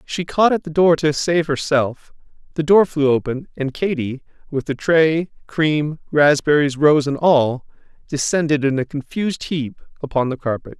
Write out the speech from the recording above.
She caught at the door to save herself. The door flew open, and Katie, with the tray, cream, raspberries, rose, and all, descended in a confused heap upon the carpet.